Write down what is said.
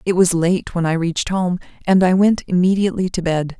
It was late when I reached home, and I went immediately to bed.